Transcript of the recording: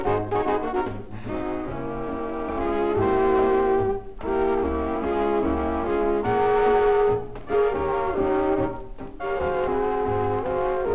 (no speech)